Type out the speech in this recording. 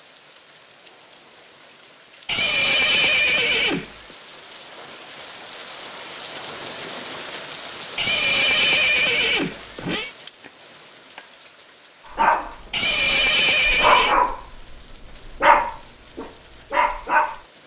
(no speech)